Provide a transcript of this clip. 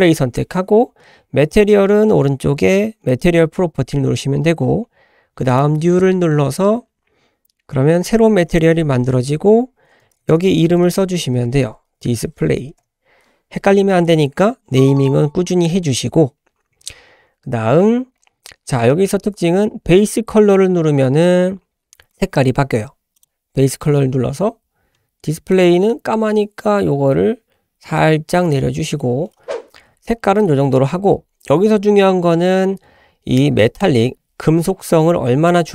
디스플레이 선택하고 매테리얼은 오른쪽에 매테리얼 프로퍼티를 누르시면 되고 그 다음 뉴를 눌러서 그러면 새로운 매테리얼이 만들어지고 여기 이름을 써주시면 돼요. 디스플레이. 헷갈리면 안 되니까 네이밍은 꾸준히 해주시고 그 다음 자 여기서 특징은 베이스 컬러를 누르면은 색깔이 바뀌어요. 베이스 컬러를 눌러서 디스플레이는 까마니까 요거를 살짝 내려주시고 색깔은 요 정도로 하고 여기서 중요한 거는 이 메탈릭 금속성을 얼마나